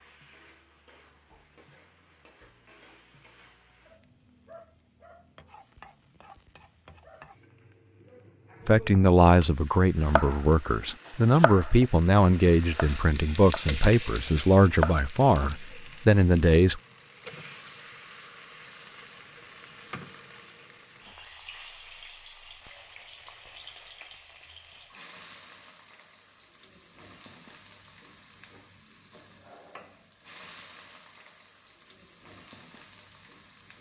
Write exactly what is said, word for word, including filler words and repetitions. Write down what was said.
Affecting the lives of a great number of workers. The number of people now engaged in printing books and papers is larger by far than in the days